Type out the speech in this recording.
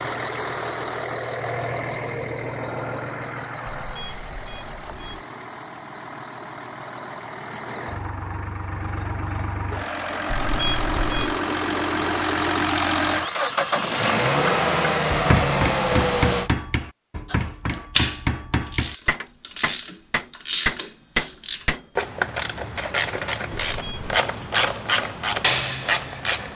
(no speech)